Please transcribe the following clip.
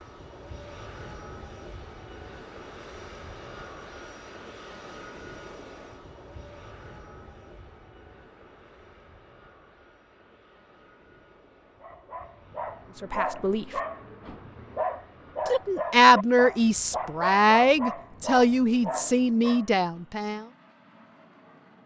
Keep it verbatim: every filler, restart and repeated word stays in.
Surpassed belief. Didn't Abner E. Spragg tell you he'd seen me downtown?